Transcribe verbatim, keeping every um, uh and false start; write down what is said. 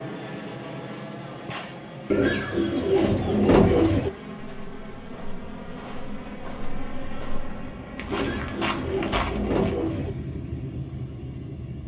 (no speech)